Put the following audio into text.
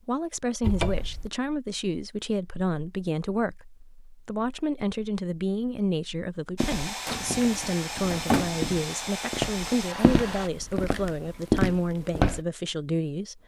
While expressing his wish, the charm of the shoes which he had put on began to work. The watchman entered into the being and nature of the lieutenant, as soon as stemmed the torrent of my ideas and effectually hindered any rebellious overflowing of the time-worn banks of official duties.